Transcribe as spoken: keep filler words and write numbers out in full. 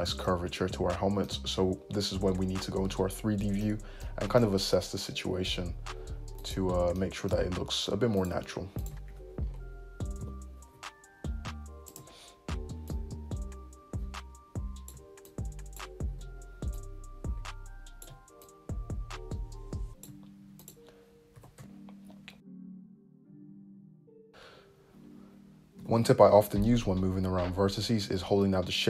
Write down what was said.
nice curvature to our helmets. So this is when we need to go into our three D view and kind of assess the situation to uh, make sure that it looks a bit more natural. One tip I often use when moving around vertices is holding down the shift